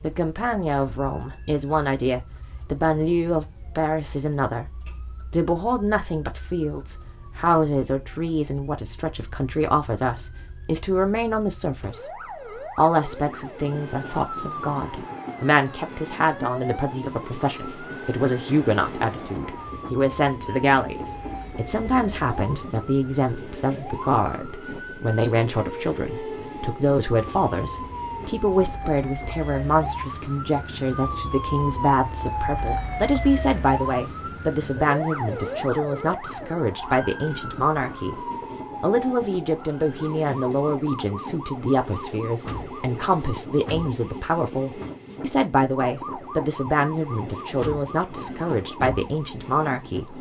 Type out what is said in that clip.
The Campagna of Rome is one idea, the banlieue of Paris is another. To behold nothing but fields, houses or trees in what a stretch of country offers us, is to remain on the surface. All aspects of things are thoughts of God. A man kept his hat on in the presence of a procession. It was a Huguenot attitude. He was sent to the galleys. It sometimes happened that the exempts of the guard, when they ran short of children, took those who had fathers. People whispered with terror monstrous conjectures as to the king's baths of purple. Let it be said, by the way, that this abandonment of children was not discouraged by the ancient monarchy. A little of Egypt and Bohemia and the lower regions suited the upper spheres, and compassed the aims of the powerful. He said, by the way, that this abandonment of children was not discouraged by the ancient monarchy.